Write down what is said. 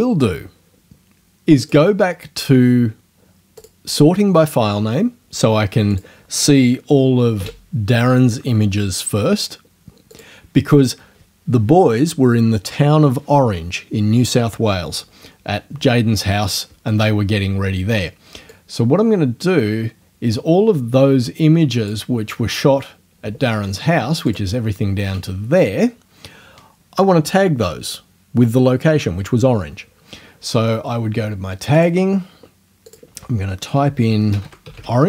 we'll do is go back to sorting by file name so I can see all of Darren's images first, because the boys were in the town of Orange in New South Wales at Jaden's house and they were getting ready there. So what I'm going to do is all of those images which were shot at Darren's house, which is everything down to there, I want to tag those with the location, which was Orange. So I would go to my tagging, I'm going to type in Orange.